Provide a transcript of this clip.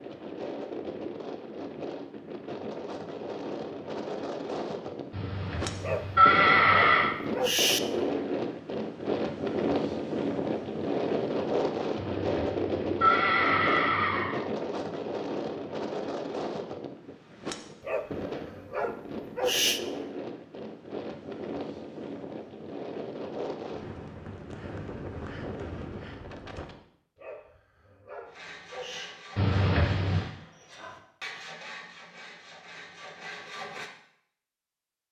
(no speech)